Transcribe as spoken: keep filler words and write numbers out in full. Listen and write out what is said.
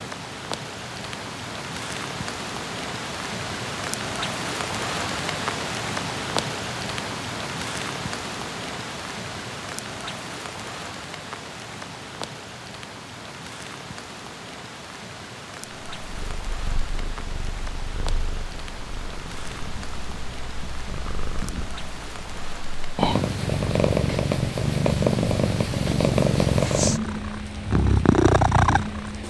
(no speech)